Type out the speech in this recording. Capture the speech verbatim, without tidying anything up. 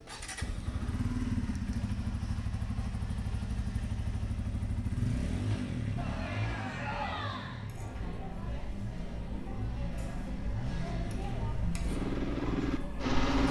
(no speech)